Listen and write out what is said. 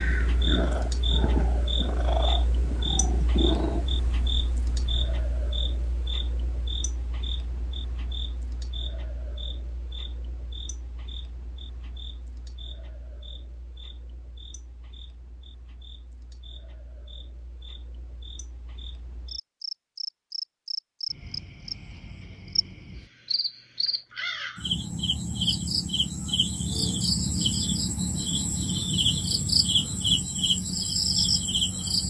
(no speech)